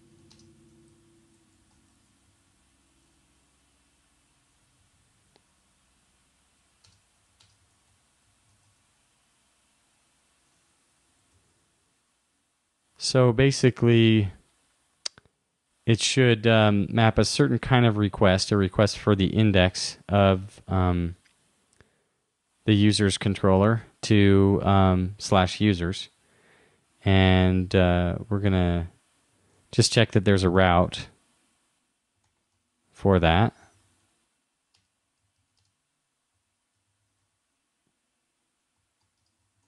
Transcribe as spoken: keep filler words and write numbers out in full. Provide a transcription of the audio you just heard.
So basically, it should um, map a certain kind of request, a request for the index of um, the user's controller to um, slash users. And uh, we're going to just check that there's a route for that.